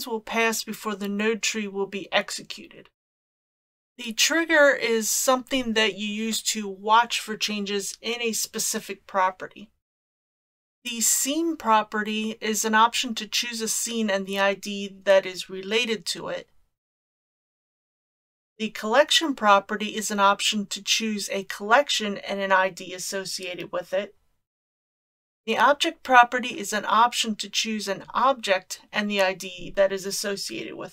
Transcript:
will pass before the node tree will be executed. The trigger is something that you use to watch for changes in a specific property. The scene property is an option to choose a scene and the ID that is related to it. The collection property is an option to choose a collection and an ID associated with it. The object property is an option to choose an object and the ID that is associated with